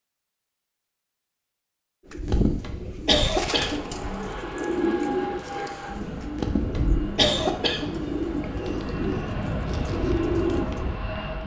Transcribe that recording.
(no speech)